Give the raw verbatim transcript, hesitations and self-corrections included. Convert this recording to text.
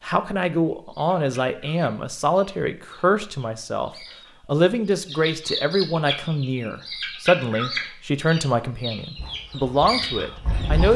How can I go on as I am, a solitary curse to myself, a living disgrace to everyone I come near? Suddenly, she turned to my companion. I belong to it. I know